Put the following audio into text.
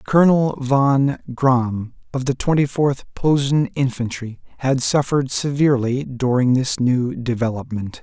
Colonel von Gramm of the 24th Posen Infantry had suffered severely during this new development.